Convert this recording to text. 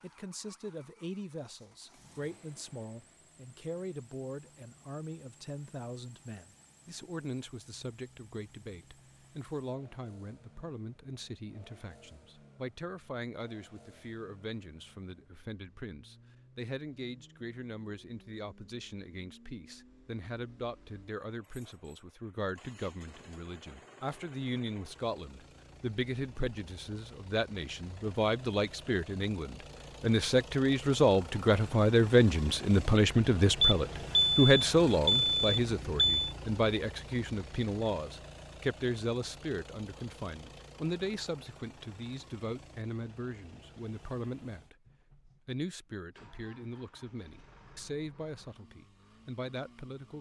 It consisted of 80 vessels, great and small, and carried aboard an army of 10,000 men. This ordinance was the subject of great debate, and for a long time rent the Parliament and city into factions. By terrifying others with the fear of vengeance from the offended prince, they had engaged greater numbers into the opposition against peace than had adopted their other principles with regard to government and religion. After the union with Scotland, the bigoted prejudices of that nation revived the like spirit in England, and the sectaries resolved to gratify their vengeance in the punishment of this prelate, who had so long, by his authority and by the execution of penal laws, kept their zealous spirit under confinement. On the day subsequent to these devout animadversions, when the Parliament met, a new spirit appeared in the looks of many, save by a subtlety, and by that political